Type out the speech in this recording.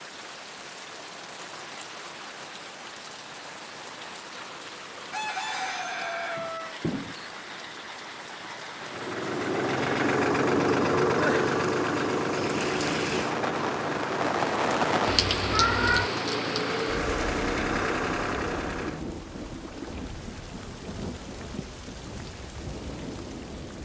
(no speech)